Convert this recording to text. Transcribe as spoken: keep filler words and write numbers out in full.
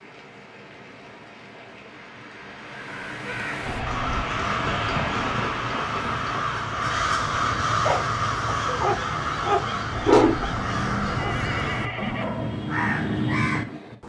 (no speech)